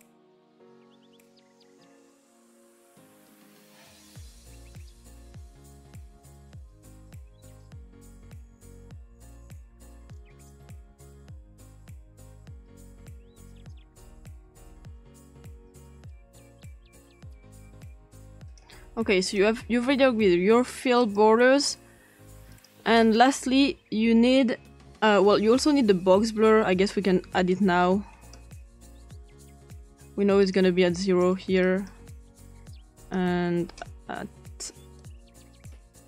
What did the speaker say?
Okay, so you've already agreed. You're filled borders, and lastly, you need. Well, you also need the box blur. I guess we can add it now. We know it's gonna be at 0 here, and at